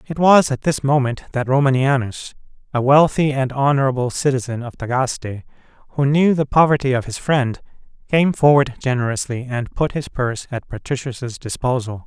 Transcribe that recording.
It was at this moment that Romanianus, a wealthy and honorable citizen of Tagaste, who knew the poverty of his friend, came forward generously and put his purse at Patricius's disposal.